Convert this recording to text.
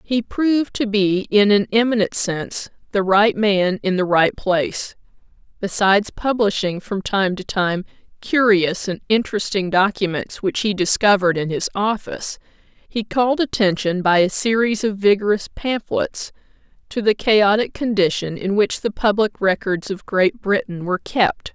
He proved to be, in an eminent sense, the right man in the right place. Besides publishing from time to time curious and interesting documents which he discovered in his office, he called attention by a series of vigorous pamphlets to the chaotic condition in which the public records of Great Britain were kept.